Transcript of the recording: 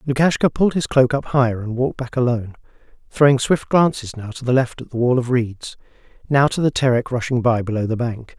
Lukashka pulled his cloak up higher and walked back alone, throwing swift glances now to the left at the wall of reeds, now to the Terek rushing by below the bank,